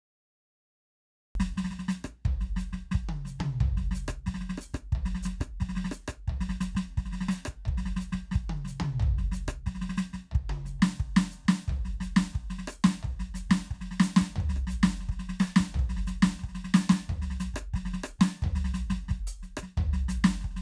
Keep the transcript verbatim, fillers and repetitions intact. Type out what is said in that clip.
(no speech)